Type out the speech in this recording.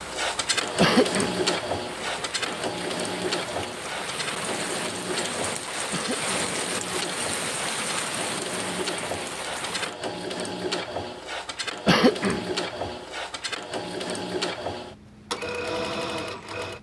(no speech)